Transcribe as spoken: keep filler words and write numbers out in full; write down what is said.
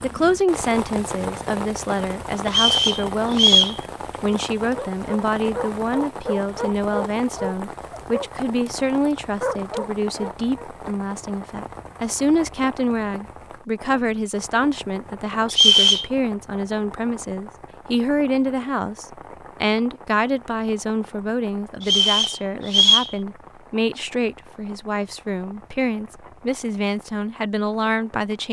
The closing sentences of this letter, as the housekeeper well knew when she wrote them, embodied the one appeal to Noel Vanstone which could be certainly trusted to produce a deep and lasting effect. As soon as Captain Wragge recovered his astonishment at the housekeeper's appearance on his own premises, he hurried into the house, and, guided by his own forebodings of the disaster that had happened, made straight for his wife's room. Appearance, Missus Vanstone had been alarmed by the change